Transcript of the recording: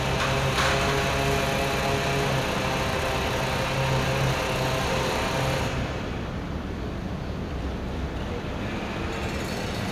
(no speech)